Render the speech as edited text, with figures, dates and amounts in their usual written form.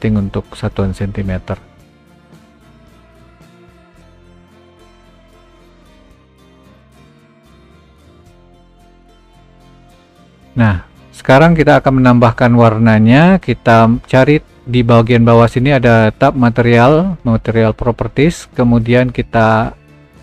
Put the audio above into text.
setting untuk satuan sentimeter. Nah, sekarang kita akan menambahkan warnanya. Kita cari di bagian bawah sini ada tab material properties, kemudian kita